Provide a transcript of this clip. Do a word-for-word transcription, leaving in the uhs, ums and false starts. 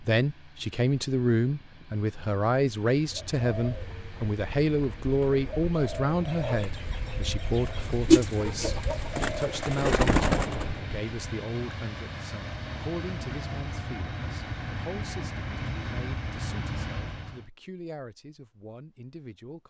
Then she came into the room, and with her eyes raised to heaven, and with a halo of glory almost round her head, as she poured forth her voice, she touched the meltometer, and gave us the old hundredth psalm. According to this man's feelings, the whole system is to be made to suit itself to the peculiarities of one individual